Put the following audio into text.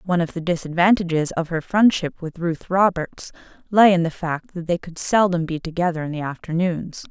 One of the disadvantages of her friendship with Ruth Roberts lay in the fact that they could seldom be together in the afternoons.